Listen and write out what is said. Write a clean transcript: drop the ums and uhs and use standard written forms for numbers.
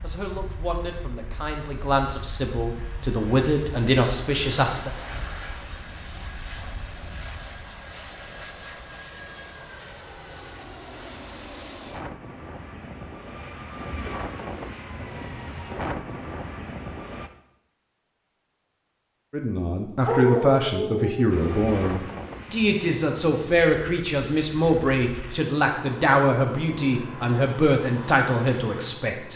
As her looks wandered from the kindly glance of Sybil to the withered and inauspicious aspect written on after the fashion of a hero born. Deities that so fair a creature as Miss Mowbray should lack the dower her beauty and her birth entitle her to expect.